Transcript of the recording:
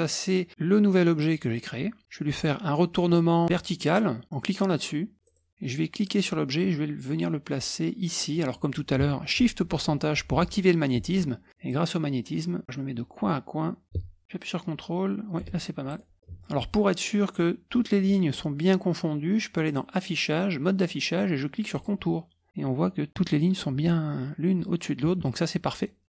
Ça, c'est le nouvel objet que j'ai créé. Je vais lui faire un retournement vertical en cliquant là-dessus. Et je vais cliquer sur l'objet et je vais venir le placer ici. Alors comme tout à l'heure, Shift pourcentage pour activer le magnétisme. Et grâce au magnétisme, je me mets de coin à coin. J'appuie sur CTRL. Oui, là c'est pas mal. Alors pour être sûr que toutes les lignes sont bien confondues, je peux aller dans Affichage, Mode d'affichage, et je clique sur Contour. Et on voit que toutes les lignes sont bien l'une au-dessus de l'autre, donc ça c'est parfait.